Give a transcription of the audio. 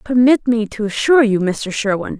Permit me to assure you, Mr. Sherwin,